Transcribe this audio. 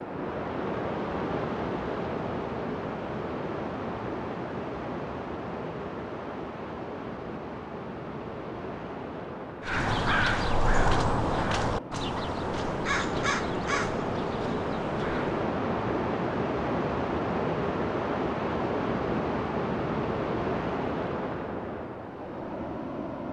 (no speech)